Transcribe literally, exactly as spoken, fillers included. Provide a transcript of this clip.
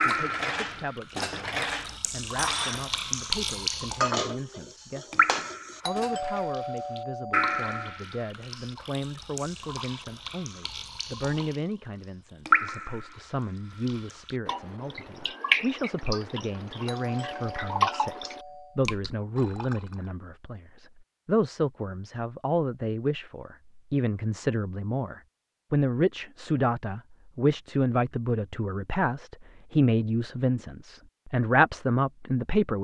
He takes the six tablet cases and wraps them up in the paper which contains the incense, guessing. Although the power of making visible forms of the dead has been claimed for one sort of incense only, the burning of any kind of incense is supposed to summon viewless spirits in multitude. We shall suppose the game to be arranged for a party of six, though there is no rule limiting the number of players. Those silkworms have all that they wish for, even considerably more. When the rich Sudatta wished to invite the Buddha to a repast, he made use of incense, and wraps them up in the paper